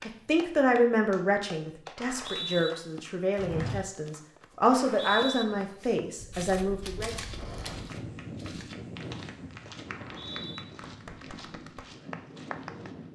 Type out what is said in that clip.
I think that I remember retching with desperate jerks of the travailing intestines, also that I was on my face as I moved the red.